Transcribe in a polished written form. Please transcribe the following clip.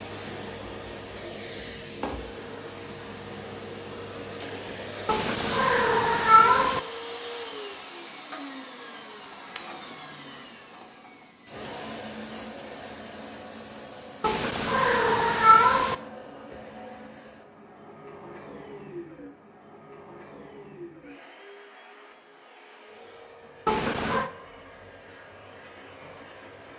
(no speech)